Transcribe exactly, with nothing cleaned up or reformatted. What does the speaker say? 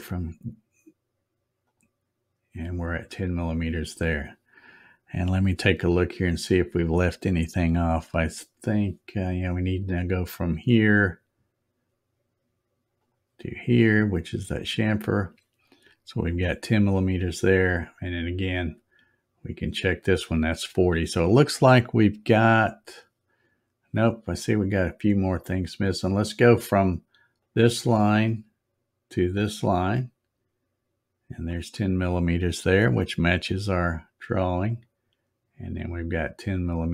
from, and we're at ten millimeters there. And let me take a look here and see if we've left anything off. I think, uh, yeah, we need to go from here to here, which is that chamfer. So we've got ten millimeters there. And then again, we can check this one, that's forty. So it looks like we've got, nope, I see we got a few more things missing. Let's go from this line to this line. And there's ten millimeters there, which matches our drawing. And then we've got ten millimeters.